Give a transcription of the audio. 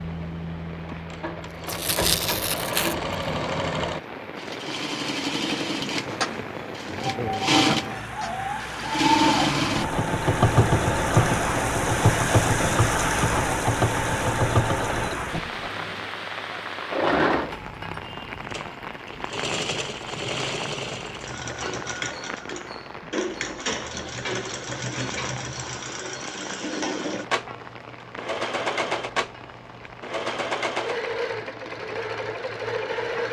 (no speech)